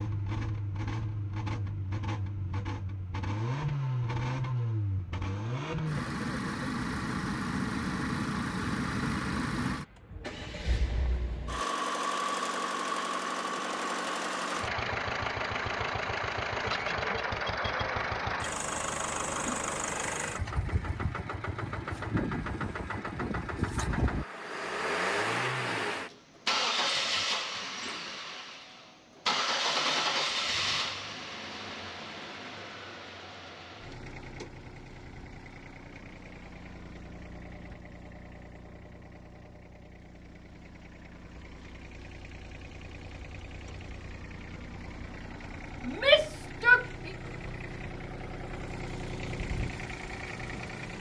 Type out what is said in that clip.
(no speech)